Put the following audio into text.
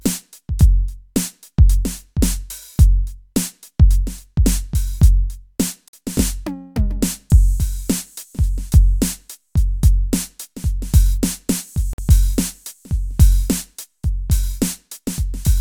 (no speech)